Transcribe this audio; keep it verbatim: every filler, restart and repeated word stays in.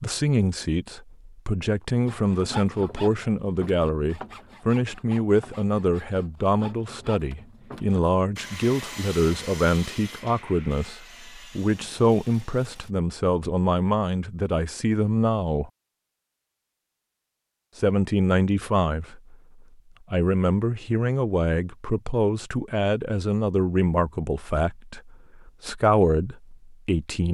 The singing seats, projecting from the central portion of the gallery, furnished me with another hebdomadal study in large gilt letters of antique awkwardness, which so impressed themselves on my mind that I see them now. seventeen ninety-five. I remember hearing a wag propose to add as another remarkable fact, scoured, eighteen